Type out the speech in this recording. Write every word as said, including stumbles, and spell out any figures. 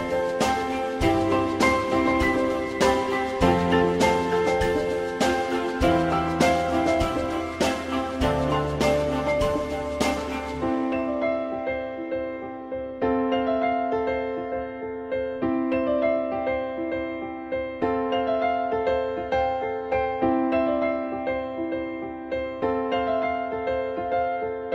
(no speech)